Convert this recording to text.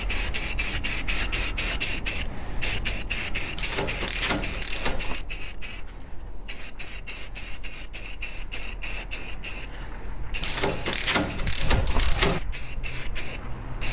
(no speech)